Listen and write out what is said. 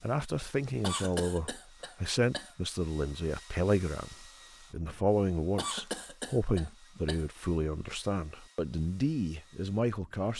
And after thinking it all over, I sent Mr. Lindsay a telegram in the following words, hoping that he would fully understand. But D is Michael Carson.